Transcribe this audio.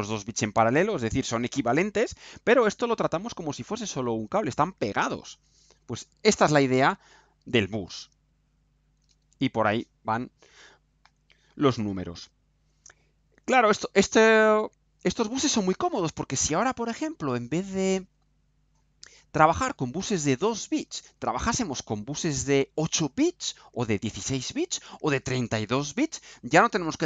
dos bits en paralelo, es decir, son equivalentes, pero esto lo tratamos como si fuese solo un cable, están pegados. Pues esta es la idea del bus. Y por ahí van los números. Claro, estos buses son muy cómodos porque si ahora, por ejemplo, en vez de trabajar con buses de 2 bits, trabajásemos con buses de 8 bits o de 16 bits o de 32 bits, ya no tenemos que